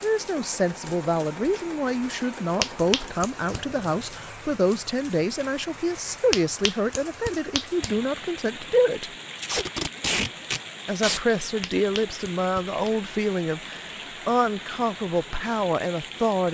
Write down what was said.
There is no sensible, valid reason why you should not both come out to the house for those 10 days, and I shall feel seriously hurt and offended if you do not consent to do it." As I pressed her dear lips to mine, the old feeling of unconquerable power and authority